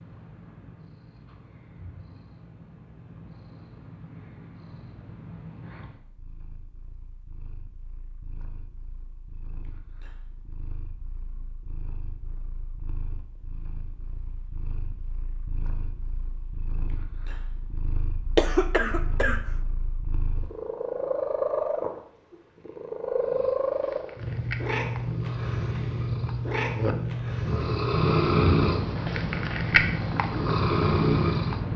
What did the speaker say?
(no speech)